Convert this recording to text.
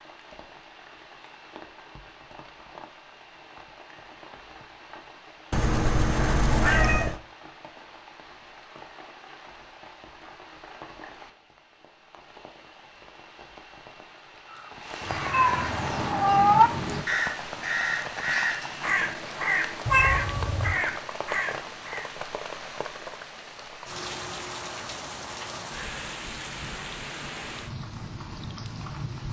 (no speech)